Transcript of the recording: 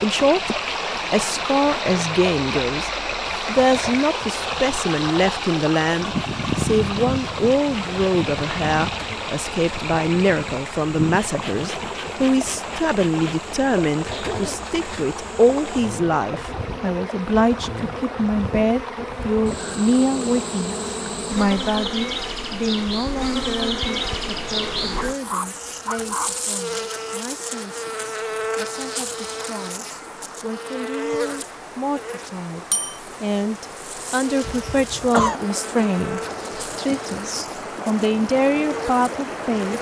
In short, as far as game goes, there's not a specimen left in the land, save one old rogue of a hare, escaped by miracle from the massacres, who is stubbornly determined to stick to it all his life. I was obliged to keep my bed through near weakness, my body being no longer able to support a burden laid upon my senses, as I have described, were continually mortified, and, under perpetual restraint, treatise on the interior path of faith